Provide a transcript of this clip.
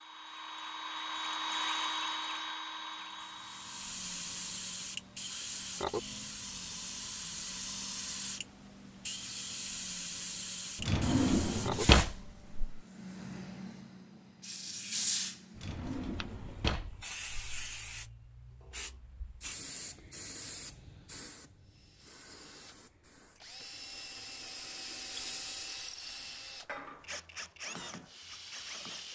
(no speech)